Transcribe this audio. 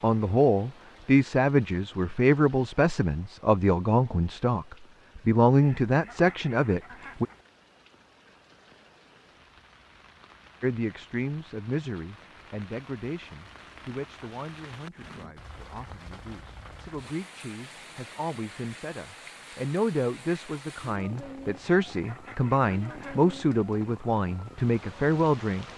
On the whole, these savages were favorable specimens of the Algonquin stock, belonging to that section of it where the extremes of misery and degradation to which the wandering hunter tribes were often reduced. Classical Greek cheese has always been feta, and no doubt this was the kind that Circe combined most suitably with wine to make a farewell drink